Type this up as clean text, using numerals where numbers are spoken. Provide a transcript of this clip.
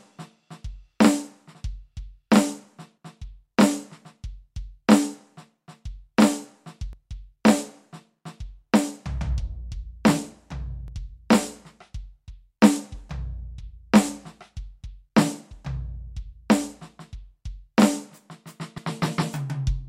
(no speech)